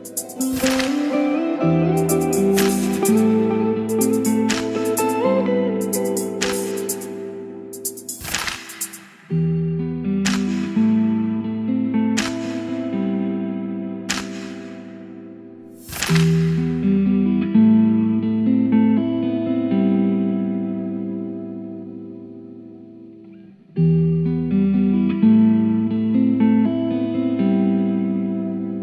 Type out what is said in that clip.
(no speech)